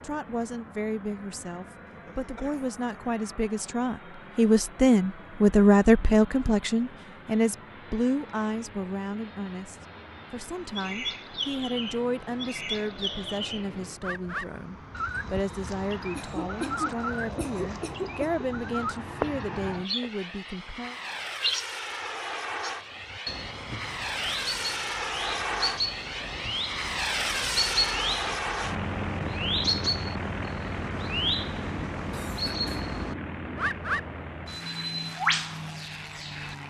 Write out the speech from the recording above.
Trot wasn't very big herself, but the boy was not quite as big as Trot. He was thin, with a rather pale complexion, and his blue eyes were round and earnest. For some time, he had enjoyed undisturbed the possession of his stolen throne, but as Desire grew taller and stronger every year, Garabin began to fear the day when he would be compelled.